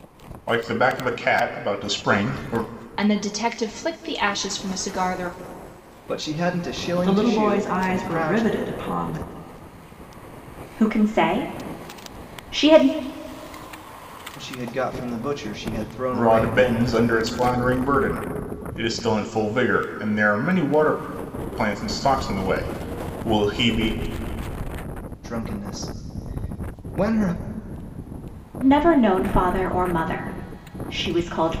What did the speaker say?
Like the back of a cat about to spring. And the detective flicked the ashes from a cigar there. But she hadn't a shilling to shoot. The little boy's eyes were riveted upon them. Who can say? She had got from the butcher she had thrown away. Rod bends under its floundering burden. It is still in full vigor, and there are many water plants and stalks in the way. Will he be? Drunkenness. When her... Never known father or mother. She was called